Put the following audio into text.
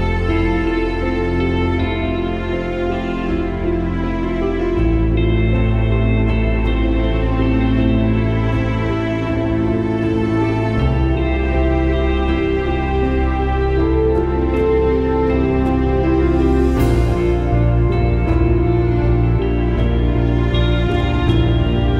(no speech)